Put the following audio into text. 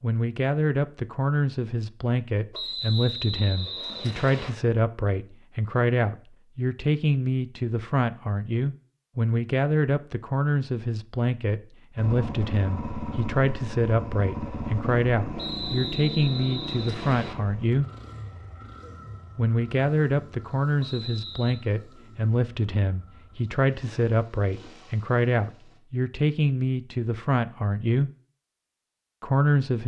When we gathered up the corners of his blanket and lifted him, he tried to sit upright and cried out, "You're taking me to the front, aren't you?" When we gathered up the corners of his blanket and lifted him, he tried to sit upright and cried out, "You're taking me to the front, aren't you?" When we gathered up the corners of his blanket and lifted him, he tried to sit upright and cried out, "You're taking me to the front, aren't you?" Corners of